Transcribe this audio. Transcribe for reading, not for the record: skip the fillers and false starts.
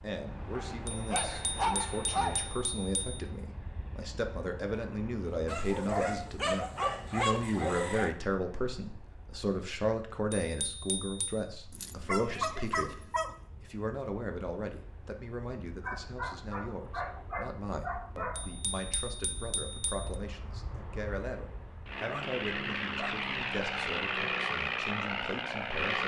And, worse even than this, was a misfortune which personally affected me. My stepmother evidently knew that I had paid another visit to the mill. You know you were a very terrible person, a sort of Charlotte Corday in a schoolgirl's dress, a ferocious patriot. If you are not aware of it already, let me remind you that this house is now yours, not mine, but my trusted brother of the proclamations, the Guerrillero. Haven't I written that he was taking the guests over cups and changing plates in Paris